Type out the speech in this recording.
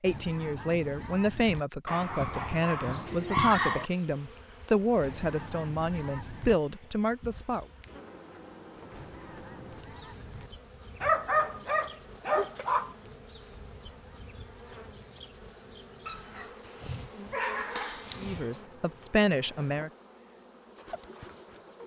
18 years later, when the fame of the conquest of Canada was the talk of the kingdom, the Wards had a stone monument built to mark the spot. Of Spanish America.